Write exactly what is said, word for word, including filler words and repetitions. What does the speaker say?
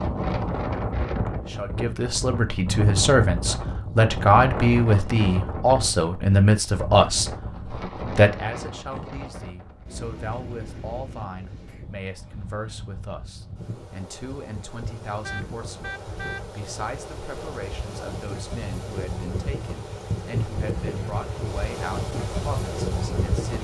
shall give this liberty to his servants, let God be with thee also in the midst of us, that as it shall please thee, so thou with all thine mayest converse with us, and two and twenty thousand horsemen, besides the preparations of those men who had been taken, and who had been brought away out of the provinces and cities.